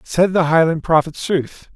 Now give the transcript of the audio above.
Said the Highland prophet sooth.